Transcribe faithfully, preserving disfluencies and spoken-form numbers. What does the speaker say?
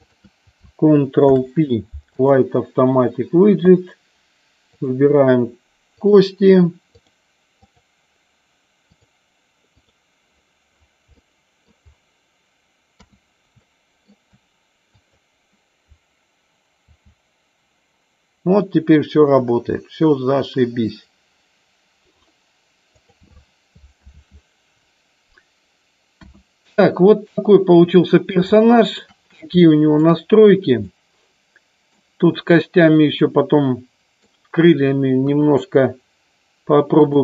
контрол пи, Light Automatic Widget. Выбираем кости. Вот теперь все работает. Все зашибись. Так, вот такой получился персонаж. Какие у него настройки. Тут с костями еще потом, с крыльями немножко попробую